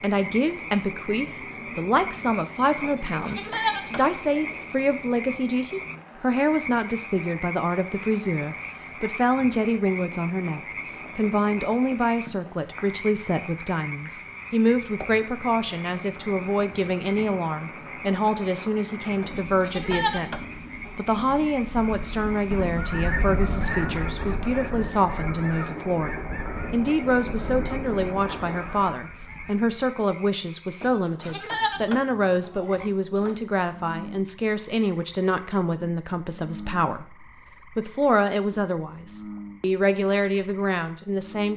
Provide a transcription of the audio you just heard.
and I give and bequeath the like sum of £500. Did I say free of legacy duty?" Her hair was not disfigured by the art of the friseur, but fell in jetty ringlets on her neck, confined only by a circlet richly set with diamonds. He moved with great precaution, as if to avoid giving any alarm, and halted as soon as he came to the verge of the ascent. But the haughty and somewhat stern regularity of Fergus's features was beautifully softened in those of Flora. Indeed, Rose was so tenderly watched by her father, and her circle of wishes was so limited, that none arose but what he was willing to gratify, and scarce any which did not come within the compass of his power. With Flora it was otherwise. The irregularity of the ground, and the same